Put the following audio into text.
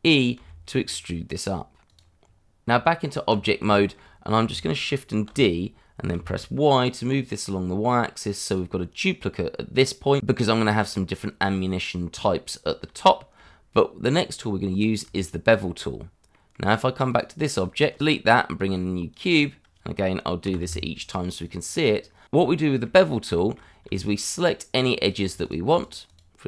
E to extrude this up. Now back into object mode, and I'm just going to shift and D and then press Y to move this along the Y axis, so we've got a duplicate at this point because I'm going to have some different ammunition types at the top. But the next tool we're going to use is the bevel tool. Now if I come back to this object, delete that and bring in a new cube, and again I'll do this each time so we can see it. What we do with the bevel tool is we select any edges that we want. For